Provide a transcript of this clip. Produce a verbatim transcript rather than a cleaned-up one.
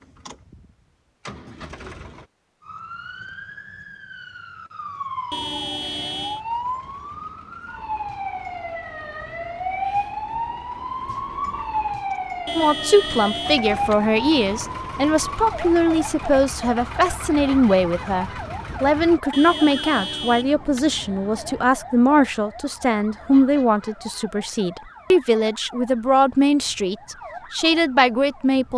Small, too plump figure for her years, and was popularly supposed to have a fascinating way with her. Levin could not make out why the opposition was to ask the marshal to stand whom they wanted to supersede. A village with a broad main street, shaded by great maple